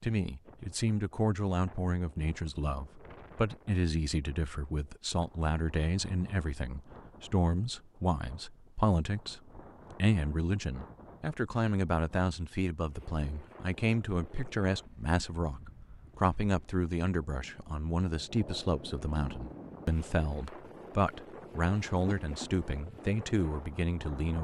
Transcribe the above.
To me, it seemed a cordial outpouring of nature's love. But it is easy to differ with Salt latter days in everything: storms, wives, politics, and religion. After climbing about 1,000 feet above the plain, I came to a picturesque mass of rock, cropping up through the underbrush on one of the steepest slopes of the mountain. Been felled, but, round-shouldered and stooping, they too were beginning to lean over.